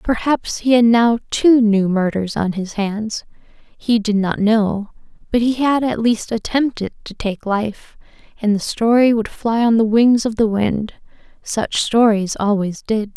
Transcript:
Perhaps he had now 2 new murders on his hands. He did not know, but he had at least attempted to take life, and the story would fly on the wings of the wind. Such stories always did.